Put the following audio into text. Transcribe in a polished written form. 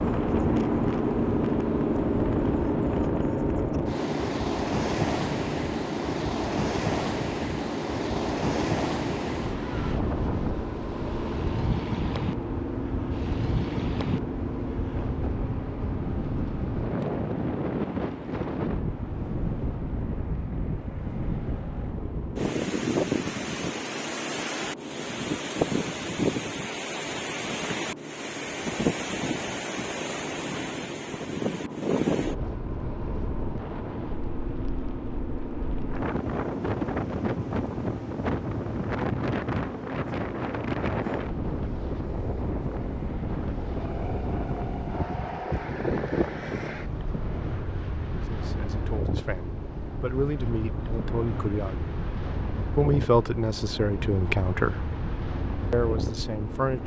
As he told his family, but really to meet Anton Kuryagin, whom he felt it necessary to encounter. There was the same furniture.